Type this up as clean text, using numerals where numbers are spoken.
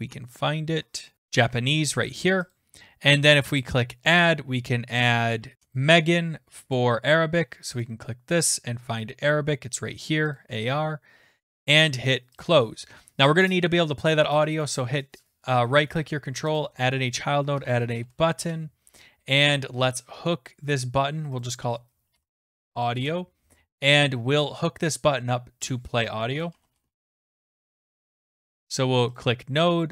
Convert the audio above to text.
we can find it, Japanese right here. And then if we click add, we can add Megan for Arabic. So we can click this and find Arabic. It's right here, AR, and hit close. Now we're going to need to be able to play that audio. So hit right click your control, add in a child node, add in a button, and let's hook this button. We'll just call it audio, and we'll hook this button up to play audio. So we'll click node,